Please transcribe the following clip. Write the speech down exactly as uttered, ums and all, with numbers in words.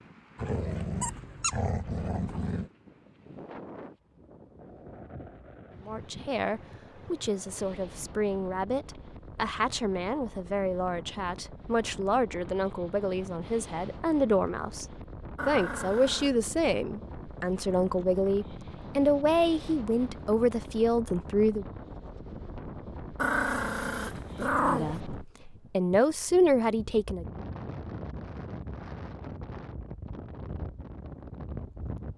March hare, which is a sort of spring rabbit, a hatcher man with a very large hat, much larger than Uncle Wiggily's on his head, and a dormouse. "Thanks, I wish you the same," answered Uncle Wiggily, and away he went over the fields and through the... And no sooner had he taken a...